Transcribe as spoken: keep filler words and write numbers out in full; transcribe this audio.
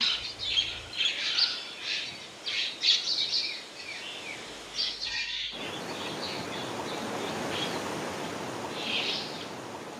(no speech)